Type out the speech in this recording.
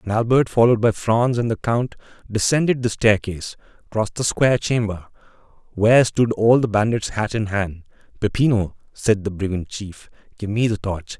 and Albert, followed by Franz and the Count, descended the staircase, crossed the square chamber, where stood all the bandits hat in hand. "Peppino," said the brigand chief, "give me the torch.